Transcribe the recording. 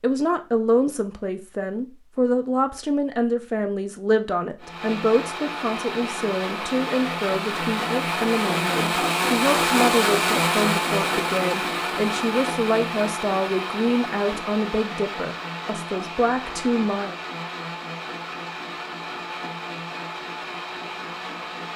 It was not a lonesome place then, for the lobstermen and their families lived on it, and boats were constantly sailing to and fro between it and the mainland. He hoped Mother would get home before it began, and she wished the lighthouse star would gleam out on the Big Dipper, us those black 2 miles.